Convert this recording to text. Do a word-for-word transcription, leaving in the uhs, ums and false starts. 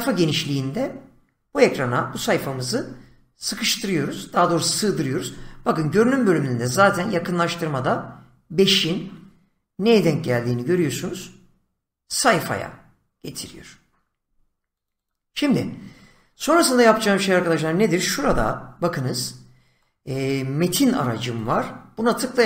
sayfa genişliğinde bu ekrana bu sayfamızı sıkıştırıyoruz. Daha doğrusu sığdırıyoruz. Bakın görünüm bölümünde zaten yakınlaştırmada beşin neye denk geldiğini görüyorsunuz. Sayfaya getiriyor. Şimdi sonrasında yapacağım şey arkadaşlar nedir? Şurada bakınız e, metin aracım var. Buna tıklayın.